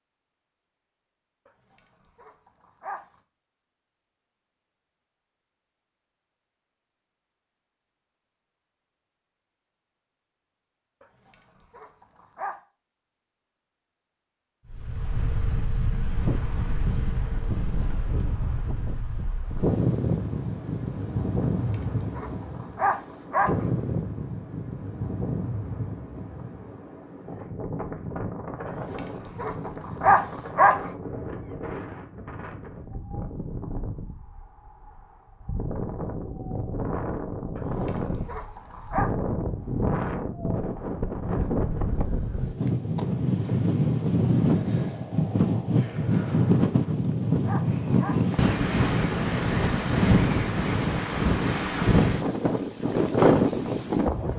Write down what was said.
(no speech)